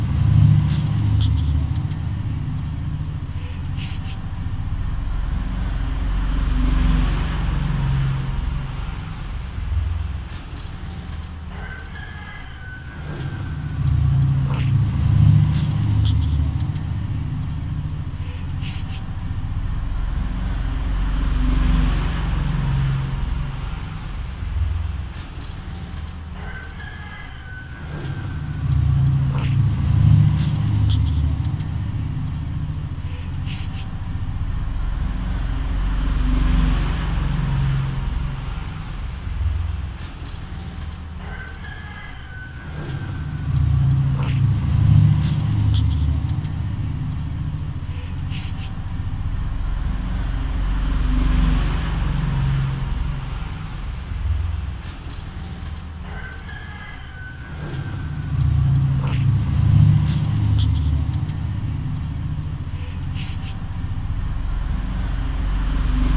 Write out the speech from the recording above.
(no speech)